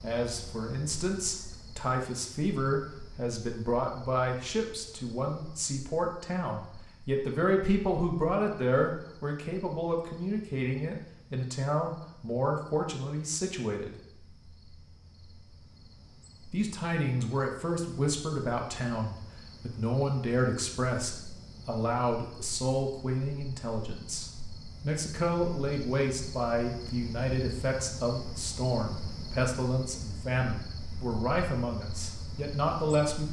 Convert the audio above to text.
as for instance, typhus fever has been brought by ships to one seaport town, yet the very people who brought it there were incapable of communicating it in a town more fortunately situated. These tidings were at first whispered about town, but no one dared express aloud the soul-quaining intelligence. Mexico laid waste by the united effects of storm, pestilence, and famine were rife among us, yet not the less we